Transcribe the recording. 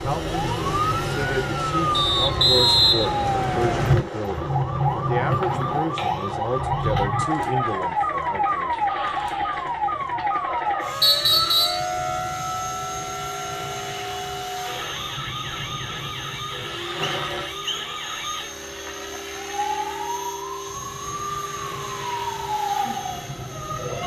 How considered the chief outdoor sport for Persian nobility. The average Persian is altogether too indolent for outdoors.